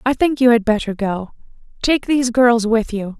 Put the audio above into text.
I think you had better go. Take these girls with you.